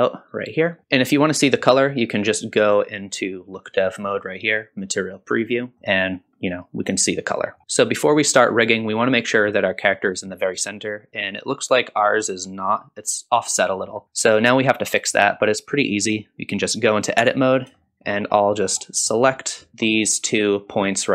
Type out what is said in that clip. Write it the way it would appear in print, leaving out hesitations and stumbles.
right here. And if you want to see the color, you can just go into Look Dev mode right here, Material Preview, and we can see the color. So before we start rigging, we want to make sure that our character is in the very center, and it looks like ours is not. It's offset a little. So now we have to fix that, but it's pretty easy. You can just go into Edit mode, and I'll just select these 2 points right